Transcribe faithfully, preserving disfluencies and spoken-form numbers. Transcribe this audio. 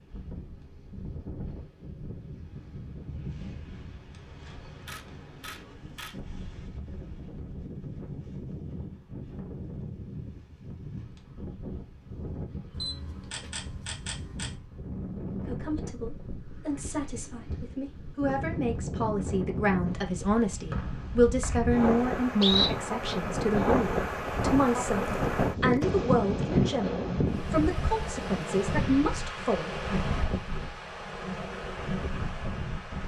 Comfortable and satisfied with me. Whoever makes policy the ground of his honesty will discover more and more exceptions to the rule, to myself and the world in general, from the consequences that must follow.